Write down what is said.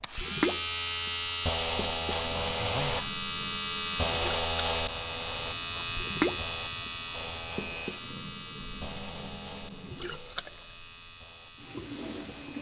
(no speech)